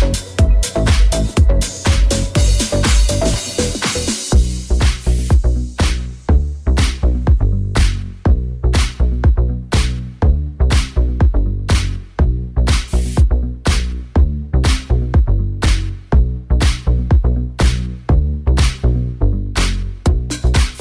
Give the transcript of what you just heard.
(no speech)